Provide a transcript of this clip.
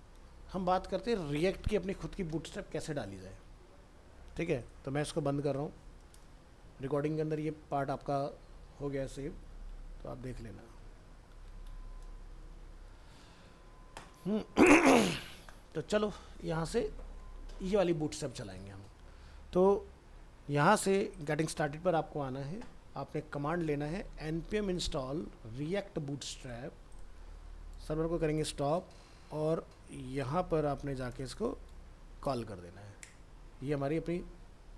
हम बात करते हैं रिएक्ट की अपनी खुद की बूटस्ट्रैप कैसे डाली जाए। ठीक है, तो मैं इसको बंद कर रहा हूँ। रिकॉर्डिंग के अंदर ये पार्ट आपका हो गया सेव, तो आप देख लेना। तो चलो यहाँ से ये वाली बूटस्ट्रैप चलाएंगे हम। तो यहाँ से गेटिंग स्टार्टेड पर आपको आना है, आपने कमांड लेना है npm install react bootstrap. Server को करेंगे स्टॉप और यहाँ पर आपने जाके इसको कॉल कर देना है। ये हमारी अपनी